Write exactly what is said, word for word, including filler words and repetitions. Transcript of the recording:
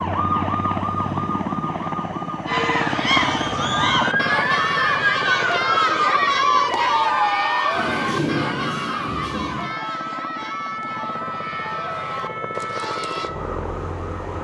(no speech)